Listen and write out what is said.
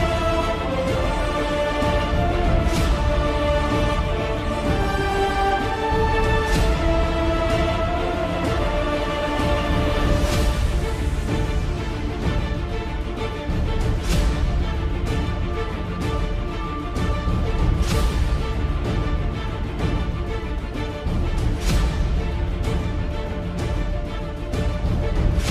(no speech)